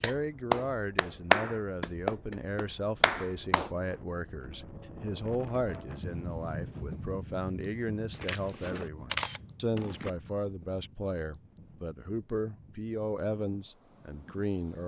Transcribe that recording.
Terry Gerard is another of the open-air, self-effacing, quiet workers. His whole heart is in the life, with profound eagerness to help everyone. Son is by far the best player, but Hooper, P.O. Evans, and Green are